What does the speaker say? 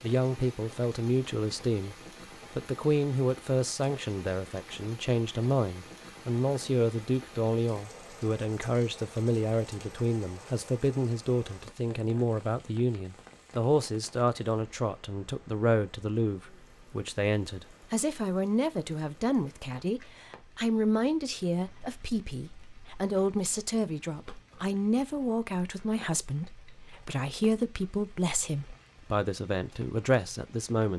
The young people felt a mutual esteem, but the queen who at first sanctioned their affection changed her mind, and Monsieur the Duc d'Orléans, who had encouraged the familiarity between them, has forbidden his daughter to think any more about the union. The horses started on a trot and took the road to the Louvre, which they entered. As if I were never to have done with Caddy, I'm reminded here of Pee-Pee and old Mr. Turveydrop. I never walk out with my husband, but I hear the people bless him. By this event, to address at this moment